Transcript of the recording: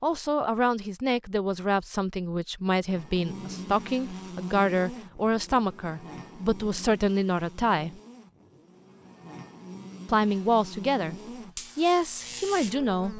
Also, around his neck there was wrapped something which might have been a stocking, a garter, or a stomacher, but was certainly not a tie. Climbing walls together. Yes, he might do know.